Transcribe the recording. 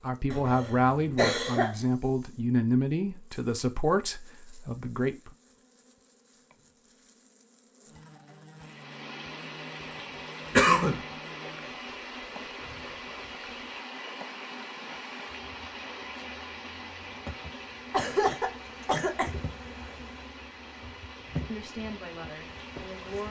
Our people have rallied with unexampled unanimity to the support of the great understand, my mother, and the glory